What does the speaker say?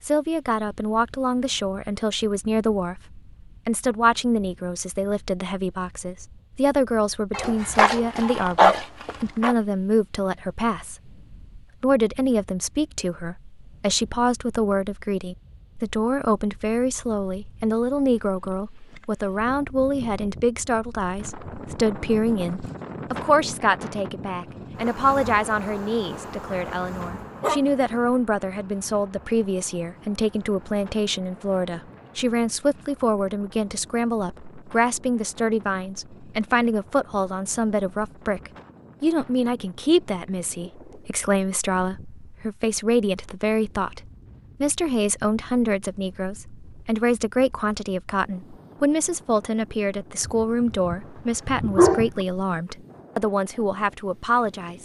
Sylvia got up and walked along the shore until she was near the wharf, and stood watching the Negroes as they lifted the heavy boxes. The other girls were between Sylvia and the arbor, and none of them moved to let her pass. Nor did any of them speak to her, as she paused with a word of greeting. The door opened very slowly, and a little Negro girl, with a round woolly head and big startled eyes, stood peering in. "Of course she's got to take it back, and apologize on her knees," declared Eleanor. She knew that her own brother had been sold the previous year and taken to a plantation in Florida. She ran swiftly forward and began to scramble up, grasping the sturdy vines, and finding a foothold on some bit of rough brick. "You don't mean I can keep that, Missy?" exclaimed Estralla, her face radiant at the very thought. Mr. Hayes owned hundreds of Negroes, and raised a great quantity of cotton. When Mrs. Fulton appeared at the schoolroom door, Miss Patton was greatly alarmed. "The ones who will have to apologize,"